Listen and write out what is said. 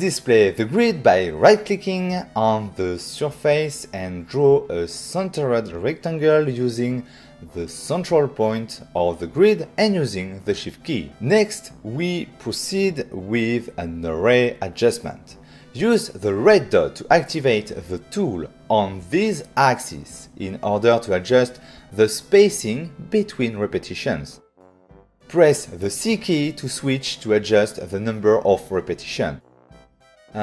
Display the grid by right-clicking on the surface and draw a centered rectangle using the central point of the grid and using the Shift key. Next, we proceed with an array adjustment. Use the red dot to activate the tool on this axis in order to adjust the spacing between repetitions. Press the C key to switch to adjust the number of repetitions.